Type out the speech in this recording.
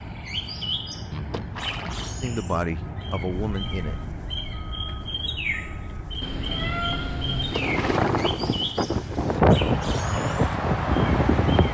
seeing the body of a woman in it.